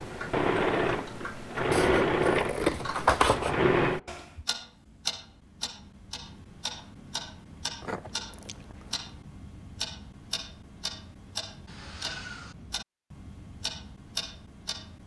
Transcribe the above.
(no speech)